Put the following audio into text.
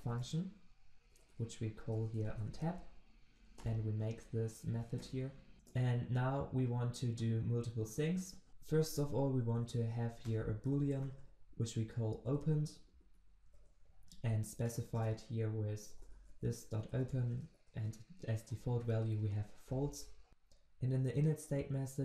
function, which we call here on tap, and we make this method here. And now we want to do multiple things. First of all, we want to have here a boolean, which we call opened, and specify it here with this .open, and as default value we have false. And in the init state method